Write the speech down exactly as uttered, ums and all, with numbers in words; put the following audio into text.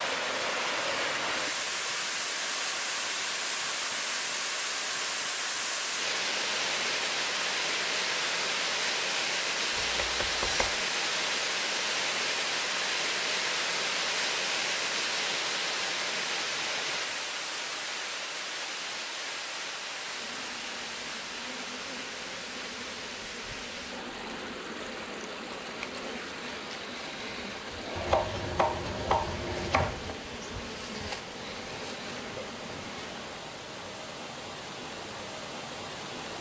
(no speech)